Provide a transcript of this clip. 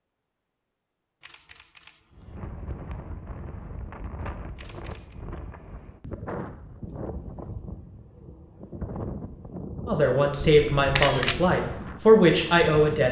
Father once saved my father's life, for which I owe a debt